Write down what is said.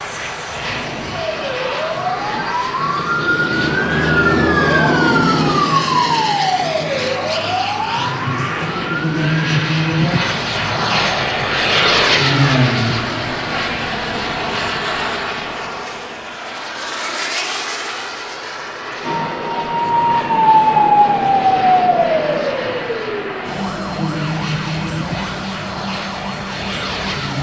(no speech)